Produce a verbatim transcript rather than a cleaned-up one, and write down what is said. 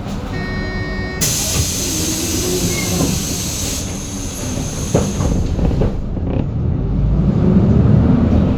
(no speech)